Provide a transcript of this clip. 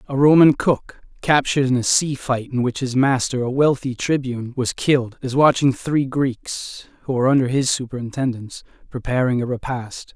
A Roman cook, captured in a sea fight in which his master, a wealthy tribune, was killed, is watching 3 Greeks, who are under his superintendence, preparing a repast.